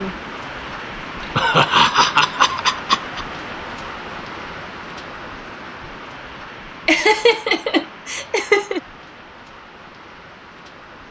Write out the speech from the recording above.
(no speech)